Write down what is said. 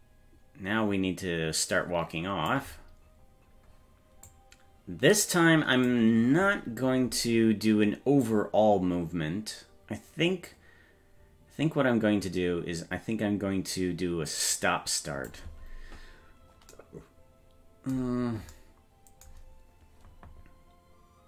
Now we need to start walking off. This time I'm not going to do an overall movement. I think what I'm going to do is I'm going to do a stop-start.